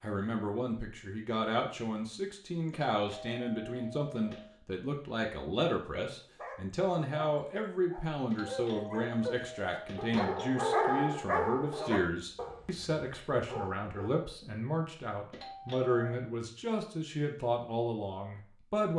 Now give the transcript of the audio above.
I remember one picture he got out showing 16 cows standing between something that looked like a letterpress and telling how every pound or so of Graham's extract contained the juice squeezed from a herd of steers. She set expression around her lips and marched out, muttering that it was just as she had thought all along. Bud